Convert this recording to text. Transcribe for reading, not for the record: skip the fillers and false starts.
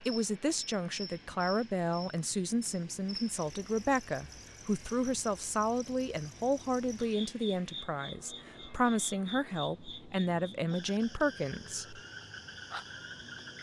It was at this juncture that Clara Bell and Susan Simpson consulted Rebecca, who threw herself solidly and wholeheartedly into the enterprise, promising her help and that of Emma Jane Perkins.